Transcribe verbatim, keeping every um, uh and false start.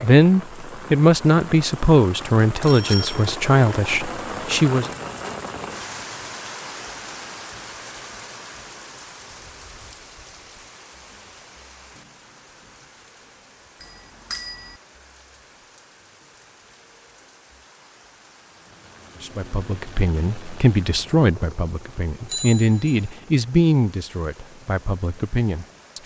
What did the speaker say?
Then it must not be supposed her intelligence was childish. She was by public opinion, can be destroyed by public opinion, and indeed is being destroyed by public opinion.